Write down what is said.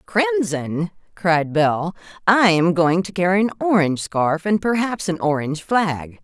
"Crimson!" cried Belle. "I am going to carry an orange scarf and perhaps an orange flag."